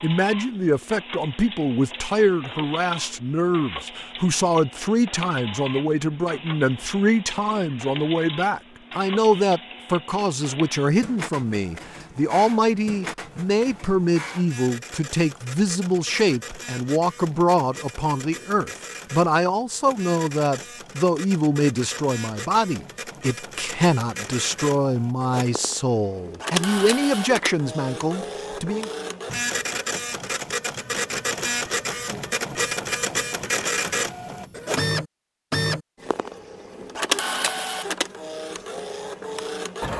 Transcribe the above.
Imagine the effect on people with tired, harassed nerves who saw it 3 times on the way to Brighton and 3 times on the way back. I know that, for causes which are hidden from me, the Almighty may permit evil to take visible shape and walk abroad upon the earth. But I also know that, though evil may destroy my body, it cannot destroy my soul. Have you any objections, Mankell, to being...